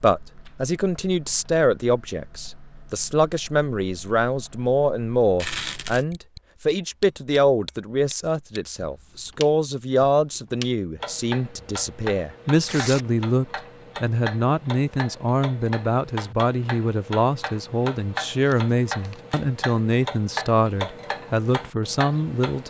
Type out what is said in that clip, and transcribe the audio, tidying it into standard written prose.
But, as he continued to stare at the objects, the sluggish memories roused more and more, and, for each bit of the old that reasserted itself, scores of yards of the new seemed to disappear. Mr. Dudley looked, and had not Nathan's arm been about his body he would have lost his hold in sheer amazement. Not until Nathan Stoddard had looked for some little